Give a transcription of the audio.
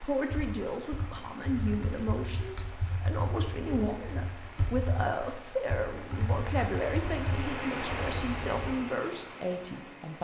Poetry deals with common human emotions and almost anyone with a fair vocabulary thinks that he can express himself in verse. 80.